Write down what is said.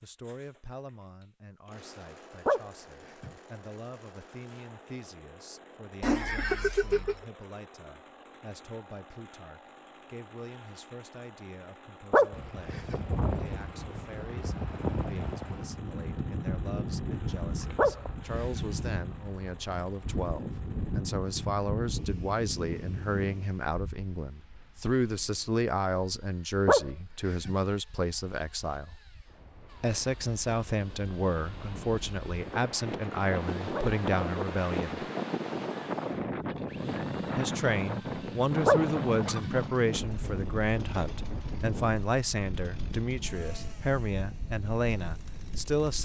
The story of Palamon and Arcite by Chaucer, and the love of Athenian Theseus for the Amazonian queen Hippolyta, as told by Plutarch, gave William his first idea of composing a play where the acts of fairies and human beings would assimilate in their loves and jealousies. Charles was then only a child of 12, and so his followers did wisely in hurrying him out of England, through the Scilly Isles and Jersey, to his mother's place of exile. Essex and Southampton were, unfortunately, absent in Ireland, putting down a rebellion. His train wander through the woods in preparation for the grand hunt, and find Lysander, Demetrius, Hermia, and Helena still asleep